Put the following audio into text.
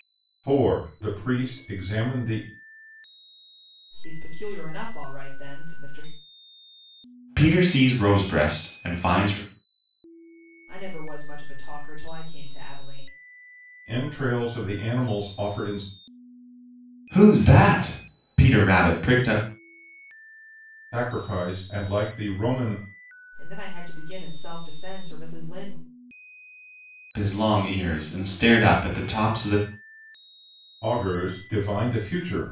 4. The priest examined the He's peculiar enough, all right, then, said Mr. Peter sees Rosebreast and finds I never was much of a talker till I came to Abilene. Entrails of the animals offered in Who's that? Peter Rabbit pricked up sacrifice, and like the Roman And then I had to begin in self-defense, or Mrs. Lynde his long ears and stared up at the tops of the augurs divined the future.